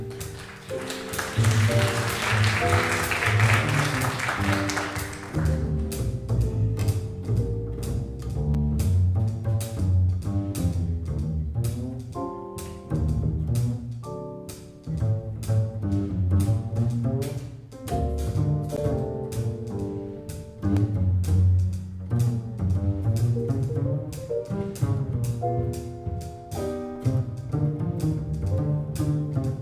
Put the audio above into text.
(no speech)